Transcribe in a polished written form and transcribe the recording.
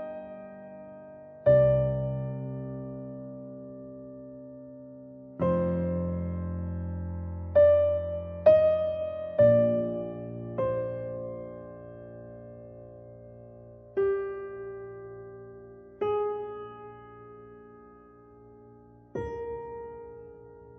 (no speech)